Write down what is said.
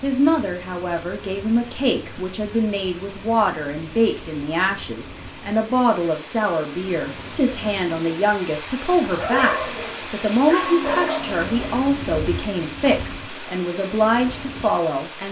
His mother, however, gave him a cake which had been made with water and baked in the ashes, and a bottle of sour beer. He placed his hand on the youngest to pull her back, but the moment he touched her he also became fixed, and was obliged to follow.